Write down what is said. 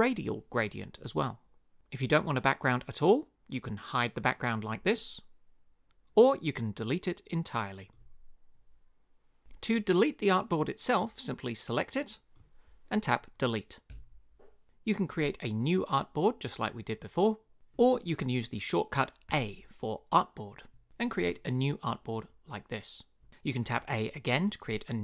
radial gradient as well. If you don't want a background at all, you can hide the background like this, or you can delete it entirely. To delete the artboard itself, simply select it and tap Delete. You can create a new artboard just like we did before, or you can use the shortcut A for Artboard and create a new artboard like this. You can tap A again to create a